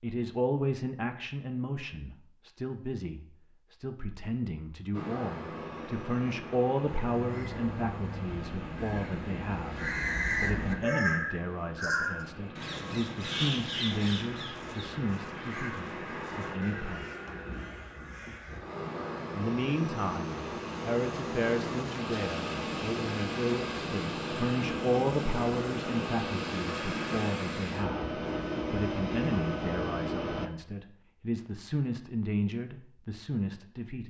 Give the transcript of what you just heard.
It is always in action and motion, still busy, still pretending to do all, to furnish all the powers and faculties with all that they have. But if an enemy dare rise up against it, it is the soonest endangered, the soonest defeated, of any part. In the meantime, Herod's affairs in Judea were in an ill state, furnish all the powers and faculties with all that they have. But if an enemy dare rise up against it, it is the soonest endangered, the soonest defeated.